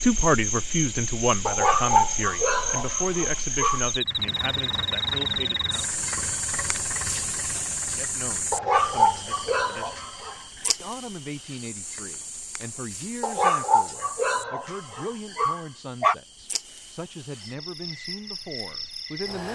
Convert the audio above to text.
Two parties were fused into one by their common fury, and before the exhibition of it, the inhabitants of that ill-fated town yet known as the expedition. The autumn of 1883, and for years afterward, occurred brilliant torrid sunsets, such as had never been seen before, within the